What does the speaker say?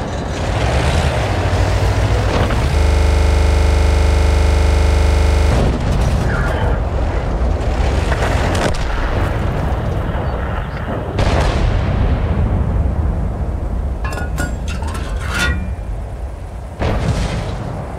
(no speech)